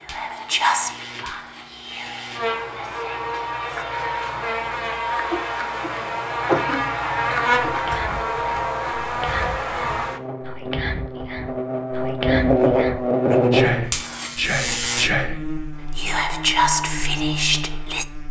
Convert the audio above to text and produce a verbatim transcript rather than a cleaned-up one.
You have just begun hearing. J, J, J. You have just finished listening.